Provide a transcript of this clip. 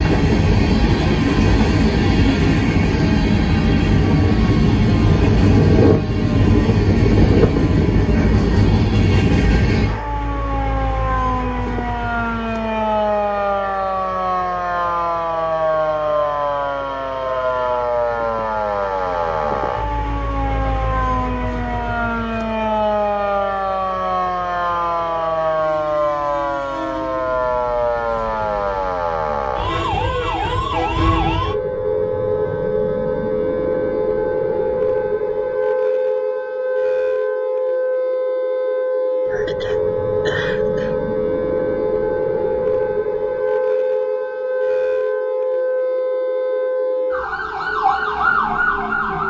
(no speech)